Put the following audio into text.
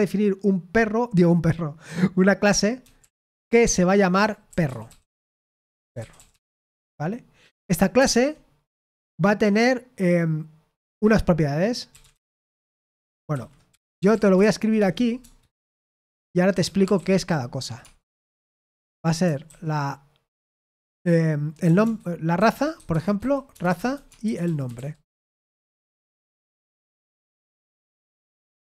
definir una clase que se va a llamar perro. ¿Vale? Esta clase va a tener unas propiedades. Bueno, yo te lo voy a escribir aquí y ahora te explico qué es cada cosa. Va a ser la raza, por ejemplo, raza y el nombre.